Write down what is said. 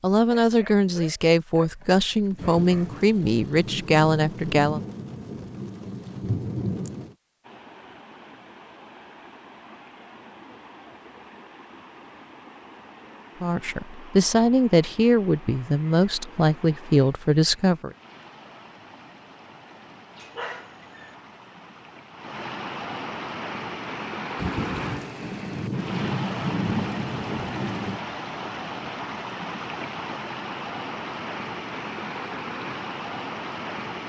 11 other Guernseys gave forth gushing, foaming, creamy, rich gallon after gallon. Archer, deciding that here would be the most likely field for discovery.